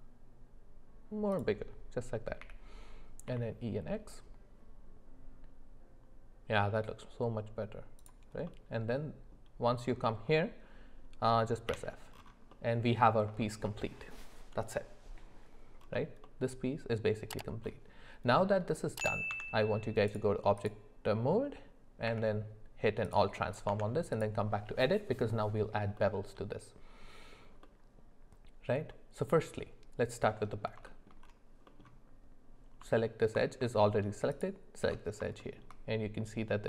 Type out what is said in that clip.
more bigger, just like that. And then E and X. Yeah, that looks so much better, right? And then once you come here, just press F, and we have our piece complete. That's it, right? This piece is basically complete. Now that this is done, I want you guys to go to object mode and then hit an alt transform on this, and then come back to edit, because now we'll add bevels to this, right? So firstly, let's start with the back. Select this edge, is already selected. Select this edge here, and you can see that